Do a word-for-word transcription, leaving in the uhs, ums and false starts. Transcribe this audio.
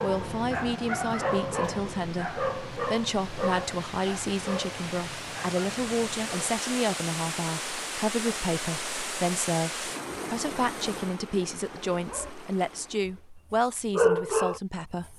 Boil five medium-sized beets until tender. Then chop and add to a highly seasoned chicken broth. Add a little water and set in the oven a half hour, covered with paper. Then serve. Cut a fat chicken into pieces at the joints and let stew, well seasoned with salt and pepper.